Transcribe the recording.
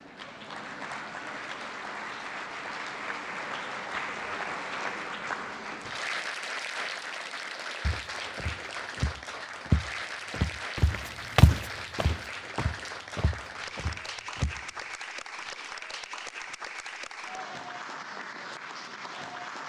(no speech)